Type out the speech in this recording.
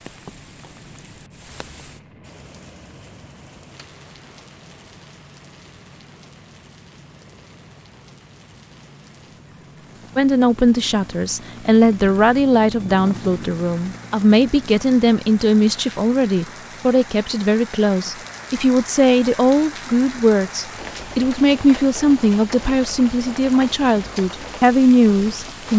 Went and opened the shutters and let the ruddy light of dawn flood the room. I've maybe getting them into a mischief already, for they kept it very close. If you would say the old good words, it would make me feel something of the pure simplicity of my childhood. Heavy news